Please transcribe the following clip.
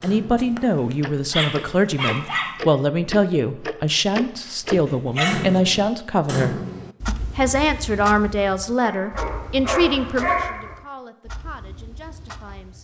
Anybody know you were the son of a clergyman? Well, let me tell you, I shan't steal the woman, and I shan't covet her. Has answered Armadale's letter, entreating permission to call at the cottage and justify himself.